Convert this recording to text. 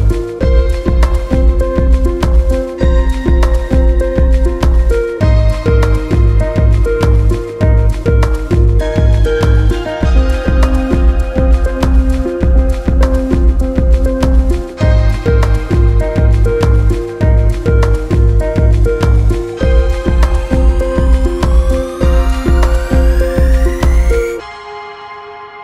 (no speech)